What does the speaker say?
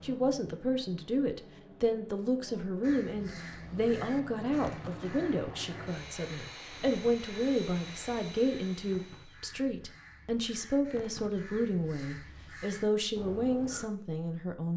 she wasn't the person to do it. Then the looks of her room, and they all got out of the window," she cried suddenly, "and went away by the side gate into street." And she spoke in a sort of brooding way, as though she were weighing something in her own